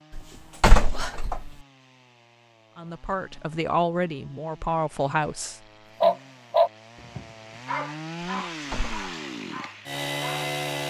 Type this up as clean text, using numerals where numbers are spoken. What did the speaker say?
on the part of the already more powerful house.